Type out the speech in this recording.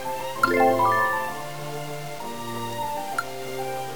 (no speech)